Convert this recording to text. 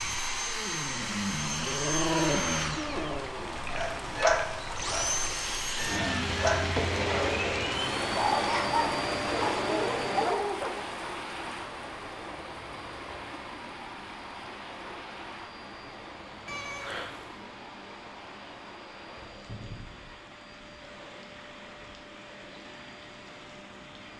(no speech)